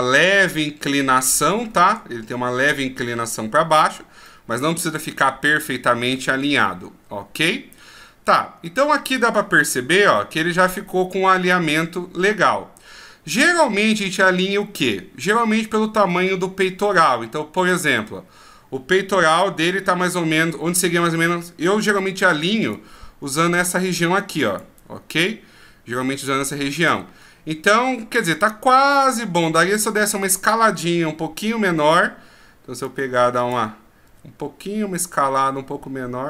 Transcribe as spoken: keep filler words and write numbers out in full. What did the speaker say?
leve inclinação, tá? Ele tem uma leve inclinação para baixo, mas não precisa ficar perfeitamente alinhado, ok? Tá, então aqui dá para perceber, ó, que ele já ficou com um alinhamento legal. Geralmente a gente alinha o quê? Geralmente pelo tamanho do peitoral. Então, por exemplo, o peitoral dele está mais ou menos, onde seria mais ou menos, eu geralmente alinho usando essa região aqui, ó, ok? Geralmente usando essa região. Então, quer dizer, tá quase bom. Daria se eu desse uma escaladinha um pouquinho menor. Então, se eu pegar, dar uma, um pouquinho, uma escalada um pouco menor.